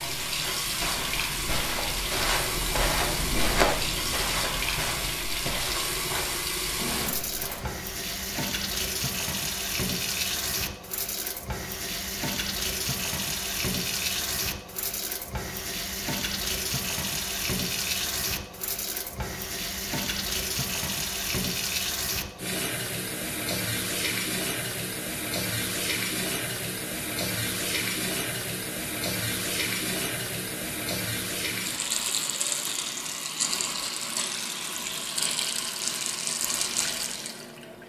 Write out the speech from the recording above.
(no speech)